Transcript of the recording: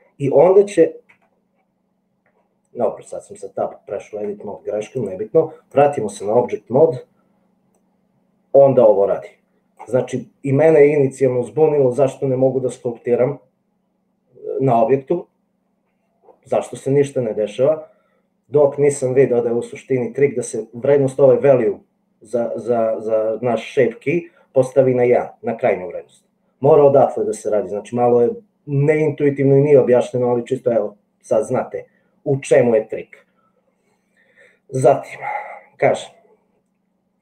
I onda će, dobro, sad sam se tap prešao edit mode greškom, nebitno, vratimo se na object mode, onda ovo radi. Znači, i mene je inicijalno zbunilo zašto ne mogu da skulptiram na objektu, zašto se ništa ne dešava, dok nisam video da je u suštini trik da se vrednost ovaj value za naš shape key postavi na 1, na krajnju vrednost. Mora odatle da se radi, znači malo je neintuitivno i nije objašnjeno, ali čisto evo, sad znate u čemu je trik. Zatim, kažem,